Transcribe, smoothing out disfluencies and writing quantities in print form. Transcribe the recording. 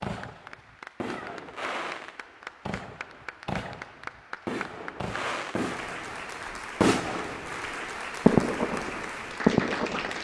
(no speech)